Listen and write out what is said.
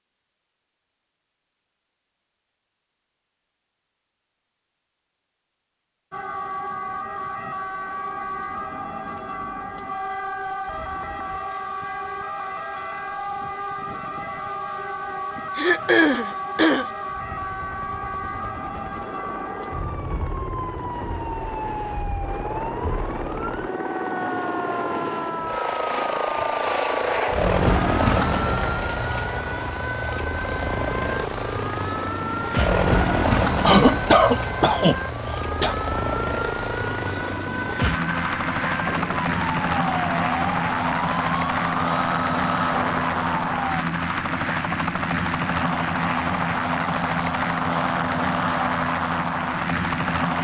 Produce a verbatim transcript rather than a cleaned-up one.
(no speech)